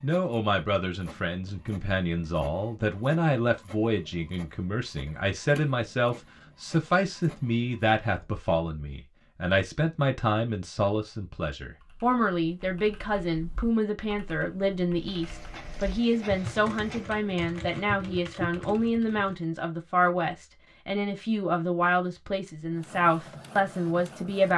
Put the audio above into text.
Know, O my brothers and friends and companions all, that when I left voyaging and commercing, I said in myself, Sufficeth me that hath befallen me, and I spent my time in solace and pleasure. Formerly, their big cousin, Puma the Panther, lived in the east, but he has been so hunted by man that now he is found only in the mountains of the far west, and in a few of the wildest places in the south. Lesson was to be about